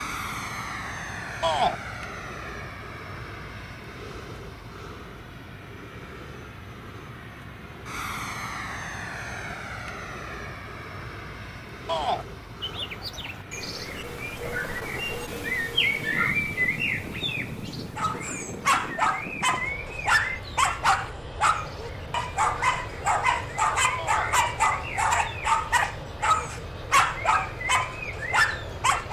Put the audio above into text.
Oh! Oh!